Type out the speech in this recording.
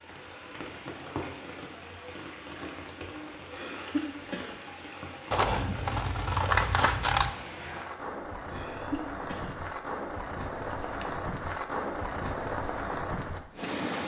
(no speech)